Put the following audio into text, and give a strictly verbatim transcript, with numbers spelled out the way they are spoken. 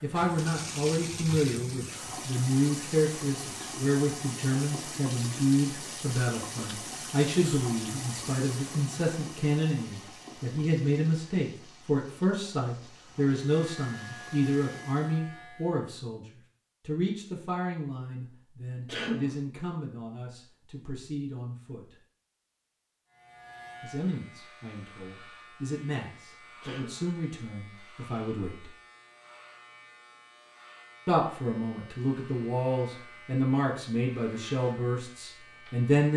If I were not already familiar with the new characteristics wherewith the Germans have imbued the battle plan, I should believe, in spite of the incessant cannonade, that he had made a mistake, for at first sight there is no sign either of army or of soldiers. To reach the firing line, then, it is incumbent on us to proceed on foot. His Eminence, I am told, is at Mass, but would soon return if I would wait. Stop for a moment to look at the walls and the marks made by the shell bursts, and then